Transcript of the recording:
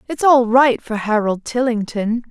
It's all right for Harold Tillington.